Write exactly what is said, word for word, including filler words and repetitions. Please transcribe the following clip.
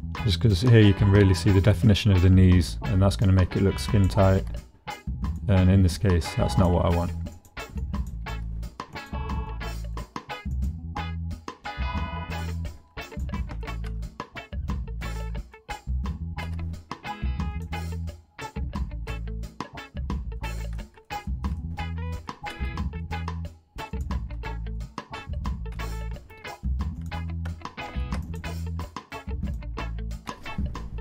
just because here you can really see the definition of the knees, and that's going to make it look skin tight, and in this case that's not what I want.